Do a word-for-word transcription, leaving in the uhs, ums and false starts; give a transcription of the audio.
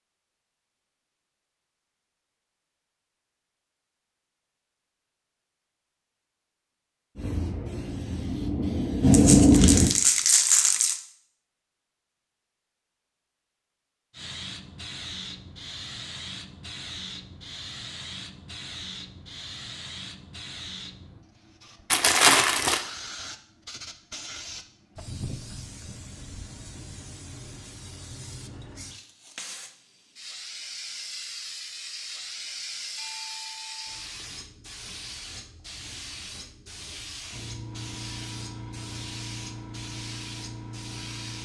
(no speech)